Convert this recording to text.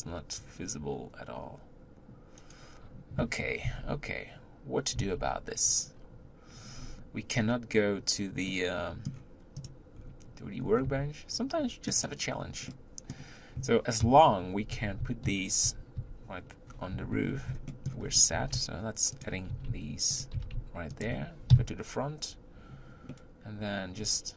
Not visible at all. Okay. What to do about this? We cannot go to the 3D workbench. Sometimes you just have a challenge. So as long we can put these right on the roof, we're set. So that's adding these right there. Go to the front, and then just